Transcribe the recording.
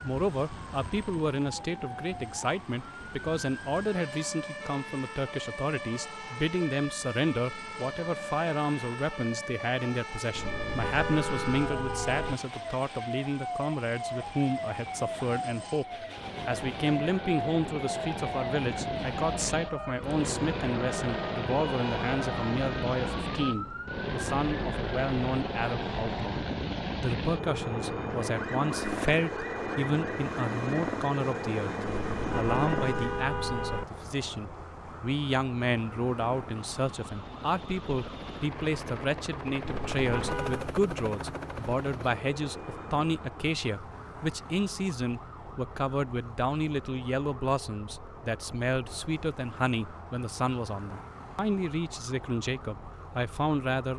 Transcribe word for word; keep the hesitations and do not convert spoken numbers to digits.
Moreover, our people were in a state of great excitement because an order had recently come from the Turkish authorities bidding them surrender whatever firearms or weapons they had in their possession. My happiness was mingled with sadness at the thought of leaving the comrades with whom I had suffered and hoped. As we came limping home through the streets of our village, I caught sight of my own Smith and Wesson revolver in the hands of a mere boy of fifteen, the son of a well-known Arab outlaw. The repercussions was at once felt even in a remote corner of the earth. Alarmed by the absence of the physician, we young men rode out in search of him. Our people replaced the wretched native trails with good roads bordered by hedges of thorny acacia, which in season were covered with downy little yellow blossoms that smelled sweeter than honey when the sun was on them. Finally reached Zikrun Jacob, I found rather